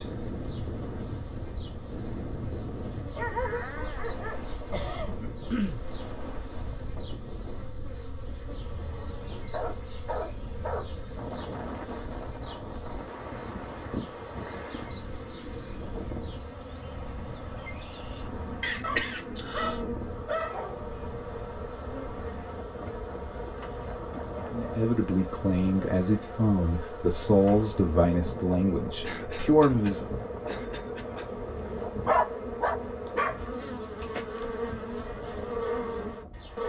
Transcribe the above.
Inevitably claimed as its own the soul's divinest language, pure music.